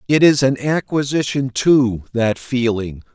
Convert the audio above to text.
It is an acquisition to that feeling